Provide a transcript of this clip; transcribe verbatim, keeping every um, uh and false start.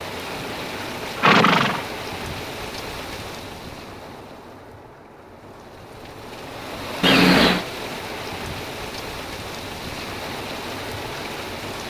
(no speech)